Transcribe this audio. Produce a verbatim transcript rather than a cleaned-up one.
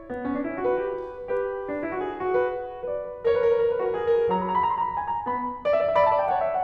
(no speech)